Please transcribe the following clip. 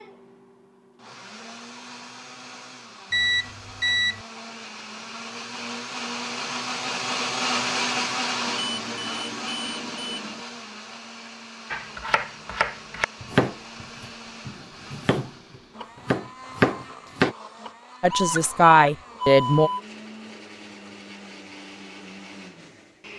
Touches the sky, did more.